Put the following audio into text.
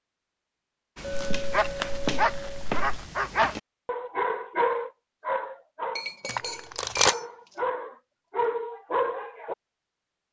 (no speech)